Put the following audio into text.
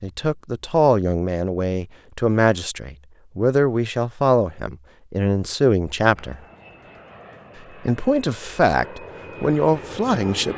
They took the tall young man away to a magistrate, whither we shall follow him in an ensuing chapter. In point of fact, when your flying ship